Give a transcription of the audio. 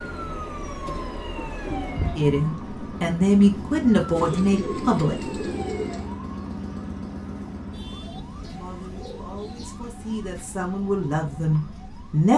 and then we couldn't afford to make it public. Mothers will always foresee that someone will love them.